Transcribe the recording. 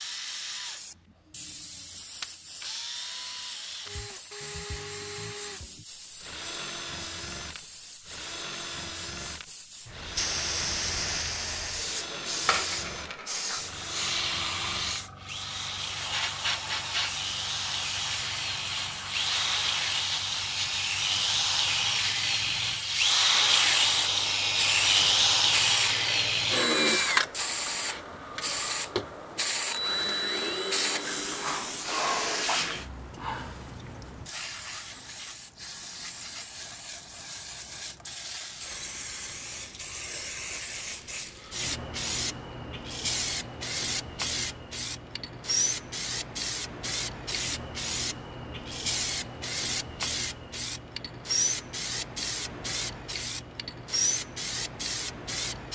(no speech)